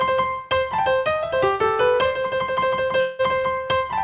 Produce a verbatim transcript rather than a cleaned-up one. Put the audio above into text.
(no speech)